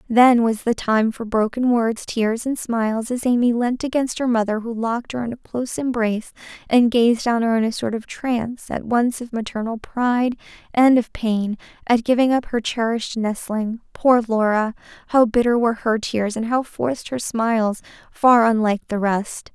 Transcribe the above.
Then was the time for broken words, tears, and smiles as Amy leant against her mother, who locked her in a close embrace and gazed on her in a sort of trance, at once of maternal pride and of pain, at giving up her cherished nestling. Poor Laura! How bitter were her tears, and how forced her smiles, far unlike the rest.